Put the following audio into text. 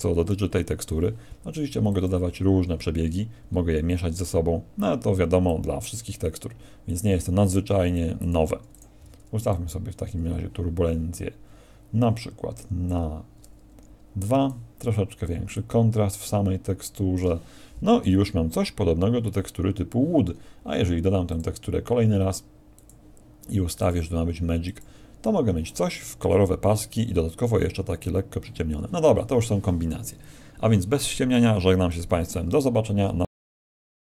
Co dotyczy tej tekstury, oczywiście mogę dodawać różne przebiegi, mogę je mieszać ze sobą, no ale to wiadomo dla wszystkich tekstur, więc nie jest to nadzwyczajnie nowe. Ustawmy sobie w takim razie turbulencję na przykład na 2, troszeczkę większy kontrast w samej teksturze, no i już mam coś podobnego do tekstury typu wood, a jeżeli dodam tę teksturę kolejny raz i ustawię, że to ma być magic, to mogę mieć coś w kolorowe paski i dodatkowo jeszcze takie lekko przyciemnione. No dobra, to już są kombinacje. A więc bez ściemniania żegnam się z Państwem. Do zobaczenia na